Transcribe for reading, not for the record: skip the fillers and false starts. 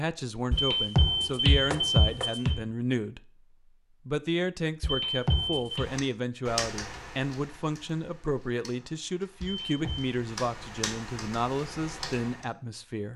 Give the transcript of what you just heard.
Hatches weren't open, so the air inside hadn't been renewed. But the air tanks were kept full for any eventuality, and would function appropriately to shoot a few cubic meters of oxygen into the Nautilus's thin atmosphere.